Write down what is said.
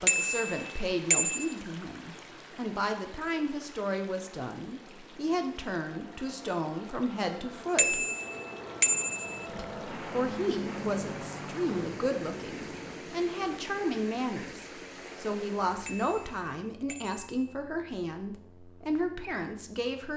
But the servant paid no heed to him, and by the time his story was done he had turned to stone from head to foot, for he was extremely good looking and had charming manners. So he lost no time in asking for her hand, and her parents gave her